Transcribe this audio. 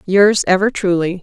Yours ever truly.